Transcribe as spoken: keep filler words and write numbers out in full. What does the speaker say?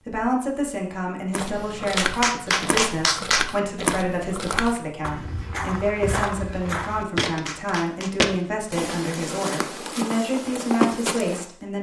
The balance of this income and his double share in the profits of the business went to the credit of his deposit account, and various sums have been withdrawn from time to time and duly invested under his order. He measured these amounts as waste and then